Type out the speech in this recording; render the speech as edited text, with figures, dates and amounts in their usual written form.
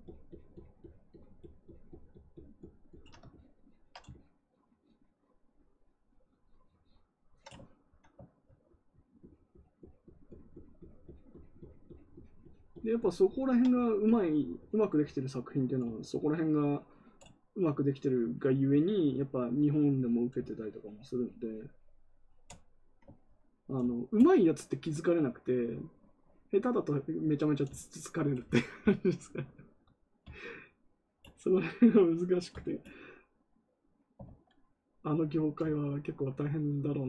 でやっぱそこら辺がうまくできてる作品っていうのは、そこら辺がうまくできてるがゆえに、やっぱ日本でも受けてたりとかもするんで、うまいやつって気づかれなくて、下手だとめちゃめちゃつつかれるって感じですか。その辺が難しくて、あの業界は結構大変だろうな。